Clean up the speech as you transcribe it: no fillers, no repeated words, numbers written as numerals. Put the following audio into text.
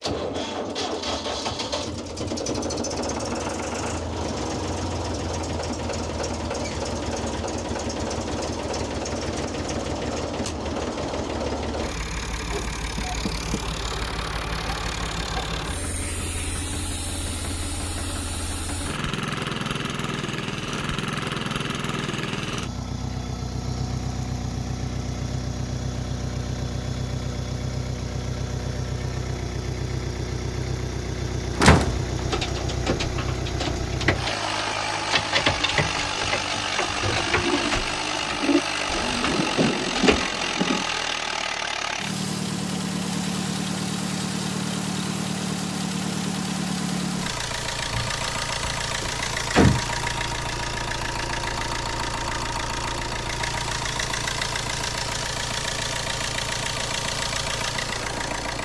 (no speech)